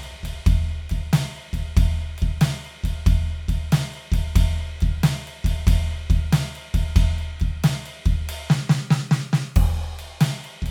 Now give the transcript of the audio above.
(no speech)